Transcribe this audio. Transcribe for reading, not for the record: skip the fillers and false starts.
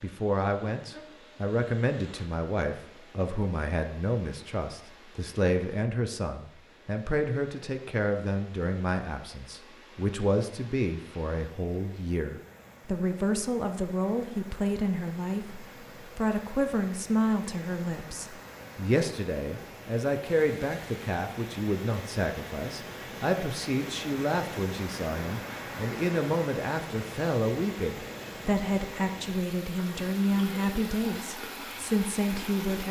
Before I went, I recommended to my wife, of whom I had no mistrust, the slave and her son, and prayed her to take care of them during my absence, which was to be for a whole year. The reversal of the role he played in her life brought a quivering smile to her lips. Yesterday, as I carried back the calf which you would not sacrifice, I perceived she laughed when she saw him, and in a moment after fell a-weeping. That had actuated him during the unhappy days, since St. Hubert